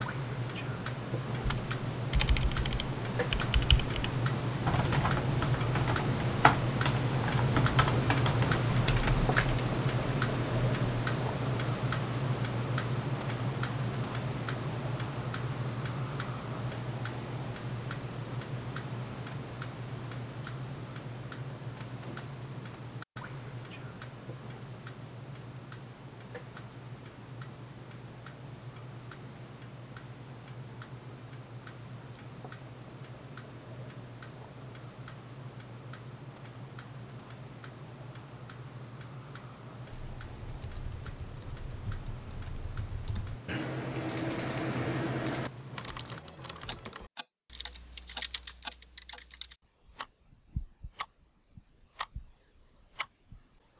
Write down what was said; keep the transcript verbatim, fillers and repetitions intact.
(no speech)